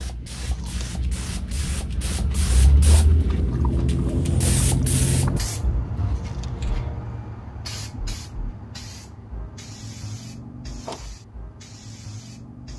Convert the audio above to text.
(no speech)